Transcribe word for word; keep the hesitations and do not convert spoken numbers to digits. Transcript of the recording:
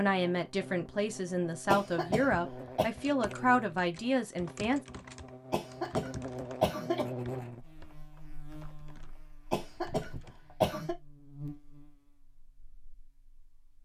When I am at different places in the south of Europe, I feel a crowd of ideas and fans.